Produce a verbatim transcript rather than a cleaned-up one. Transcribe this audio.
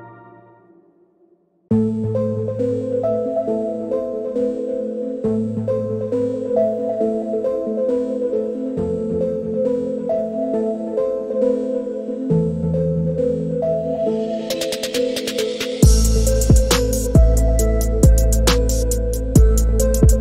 (no speech)